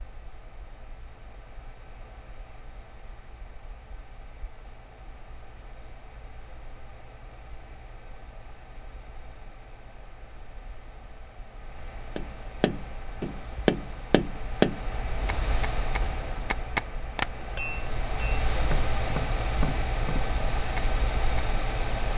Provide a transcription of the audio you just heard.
(no speech)